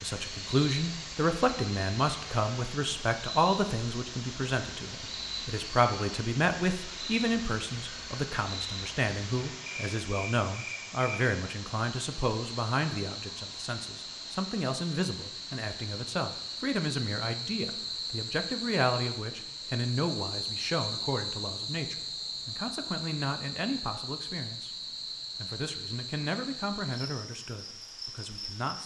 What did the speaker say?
To such a conclusion, the reflecting man must come with respect to all the things which can be presented to him. It is probably to be met with even in persons of the commonest understanding, who, as is well known, are very much inclined to suppose behind the objects of the senses something else invisible and acting of itself. Freedom is a mere idea, the objective reality of which can in no wise be shown according to laws of nature, and consequently not in any possible experience. And for this reason it can never be comprehended or understood, because we cannot